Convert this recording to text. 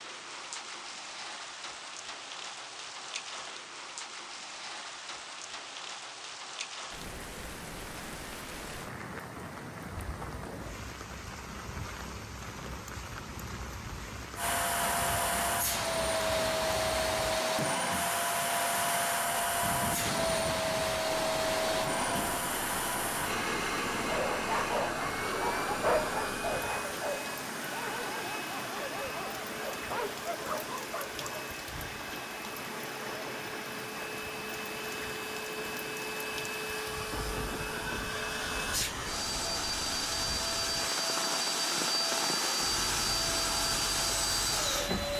(no speech)